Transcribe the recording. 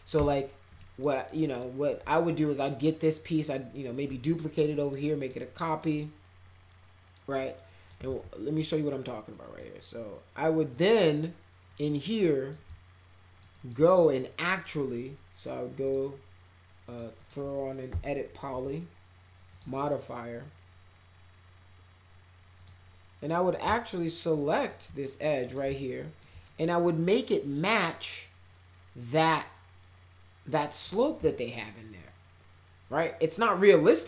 So like what I would do is I'd get this piece, I'd maybe duplicate it over here, make it a copy, right? And let me show you what I'm talking about right here. So I would then in here go and actually, so I would go throw on an edit poly modifier, and I would actually select this edge right here, and I would make it match that slope that they have in there, right? It's not realistic.